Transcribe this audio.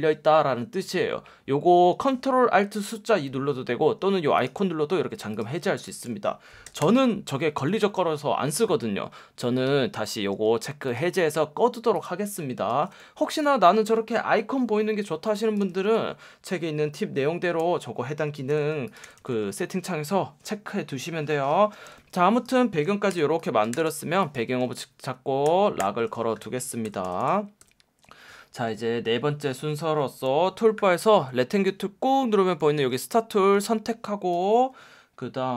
열려있다라는 뜻이에요. 요거 컨트롤 알트 숫자 2 눌러도 되고 또는 요 아이콘 눌러도 이렇게 잠금 해제할 수 있습니다. 저는 저게 걸리적거려서 안 쓰거든요. 저는 다시 요거 체크 해제해서 꺼두도록 하겠습니다. 혹시나 나는 저렇게 아이콘 보이는 게 좋다 하시는 분들은 책에 있는 팁 내용대로 저거 해당 기능 그 세팅창에서 체크해 두시면 돼요. 자, 아무튼 배경까지 이렇게 만들었으면 배경 오브젝트 잡고 락을 걸어 두겠습니다. 자, 이제 네 번째 순서로서 툴바에서 레탱규 툴 꾹 누르면 보이는 여기 스타 툴 선택하고 그 다음